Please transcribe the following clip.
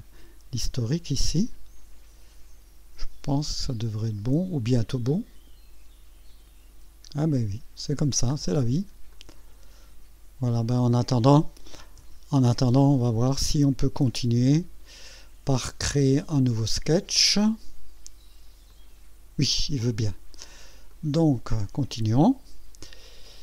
l'historique ici. Je pense que ça devrait être bon, ou bientôt bon. Ah ben oui, c'est comme ça, c'est la vie. Voilà, ben en attendant, on va voir si on peut continuer par créer un nouveau sketch. Oui, il veut bien. Donc, continuons.